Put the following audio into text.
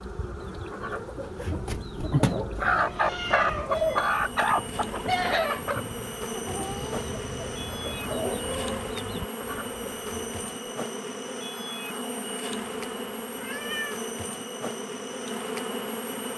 (no speech)